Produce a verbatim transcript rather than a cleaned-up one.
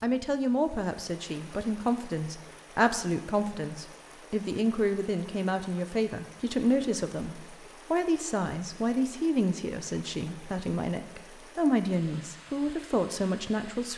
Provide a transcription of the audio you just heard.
"I may tell you more, perhaps," said she, "but in confidence, absolute confidence, if the inquiry within came out in your favour." He took notice of them. "Why these sighs, why these heavings here?" said she, patting my neck. "Oh, my dear niece, who would have thought so much natural